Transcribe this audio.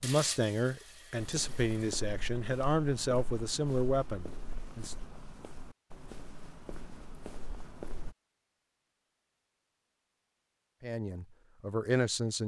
The Mustanger, anticipating this action, had armed himself with a similar weapon. Companion of her innocence and